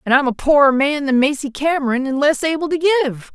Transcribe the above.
and I'm a poorer man than Macy Cameron and less able to give.